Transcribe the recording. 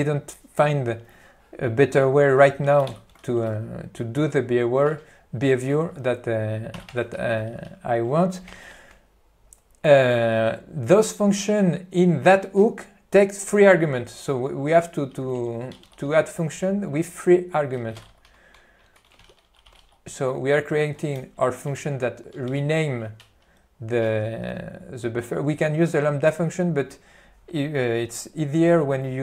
I don't find a better way right now to do the behavior that I want. Those function in that hook takes 3 arguments, so we have to add function with 3 arguments. So we are creating our function that rename the buffer. We can use the lambda function, but it's easier when you